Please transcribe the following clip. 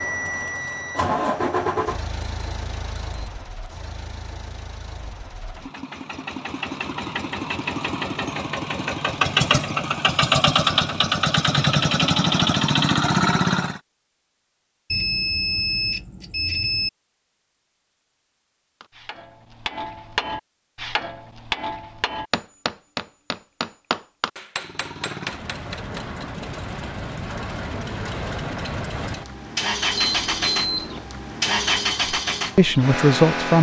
Which results from